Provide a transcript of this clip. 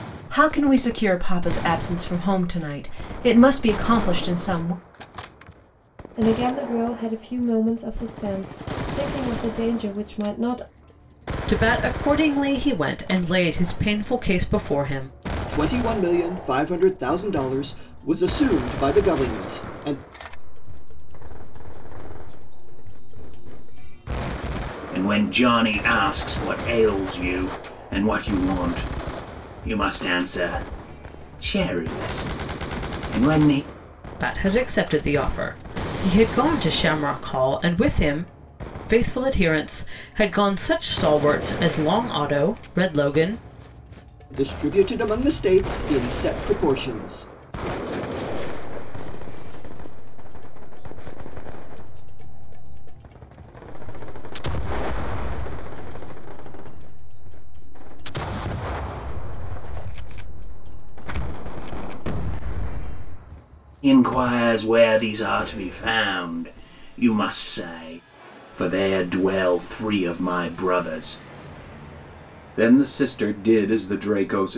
How can we secure Papa's absence from home tonight? It must be accomplished in some way. And again the girl had a few moments of suspense, thinking of the danger which might not... To bed accordingly he went and laid his painful case before him. $21,500,000 was assumed by the government, and when Johnny asks what ails you and what you want, you must answer, cherries. And when the... Pat had accepted the offer. He had gone to Shamrock Hall, and with him, faithful adherents, had gone such stalwarts as Long Otto, Red Logan, distributed among the states in set proportions. Inquires where these are to be found, you must say, for there dwell 3 of my brothers. Then the sister did as the Dracos